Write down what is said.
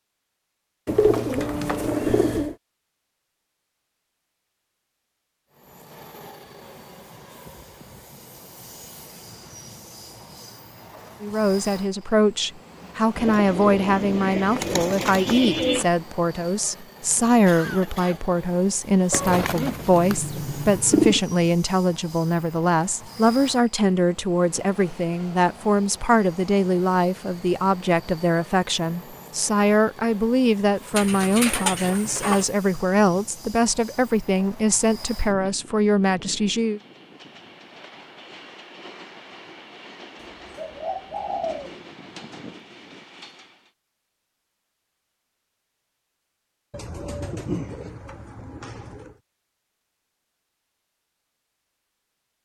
He rose at his approach. "How can I avoid having my mouth full if I eat?" said Porthos. "Sire," replied Porthos in a stifled voice, but sufficiently intelligible nevertheless, "lovers are tender towards everything that forms part of the daily life of the object of their affection. Sire, I believe that from my own province, as everywhere else, the best of everything is sent to Paris for your Majesty's use."